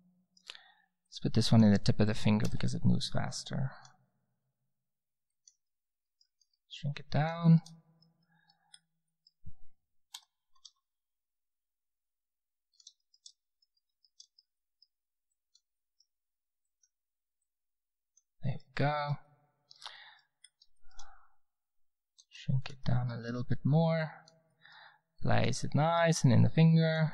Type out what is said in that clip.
Let's put this one in the tip of the finger because it moves faster. Shrink it down. There we go. Shrink it down a little bit more. Place it nice and in the finger.